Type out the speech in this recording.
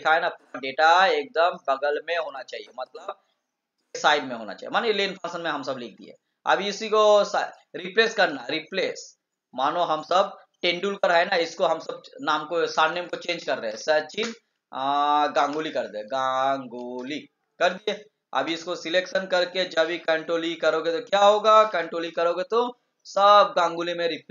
लिखा है ना, डेटा एकदम बगल में होना चाहिए, मतलब साइड में होना चाहिए। मानिए लेन फंक्शन में हम सब लिख दिए, अब इसी को रिप्लेस करना, रिप्लेस मानो हम सब तेंदुलकर है ना, इसको हम सब नाम को सरनेम को चेंज कर रहे हैं, सचिन गांगुली कर दे, गांगुली कर दिए। अब इसको सिलेक्शन करके जब भी कंट्रोल ई करोगे तो क्या होगा, कंट्रोल ई करोगे तो सब गांगुली में